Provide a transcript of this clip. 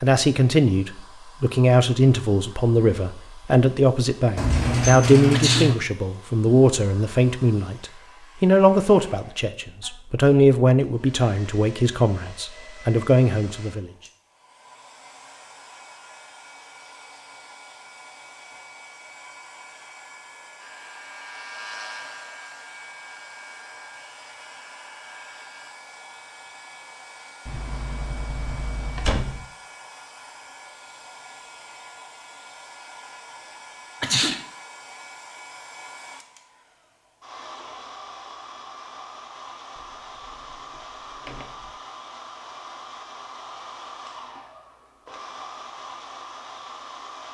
and as he continued, looking out at intervals upon the river and at the opposite bank, now dimly distinguishable from the water in the faint moonlight, he no longer thought about the Chechens, but only of when it would be time to wake his comrades, and of going home to the village.